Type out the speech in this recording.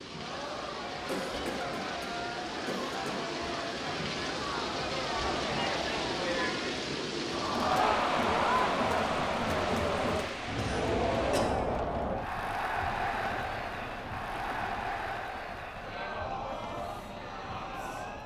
(no speech)